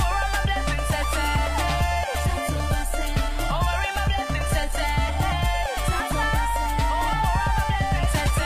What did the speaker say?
(no speech)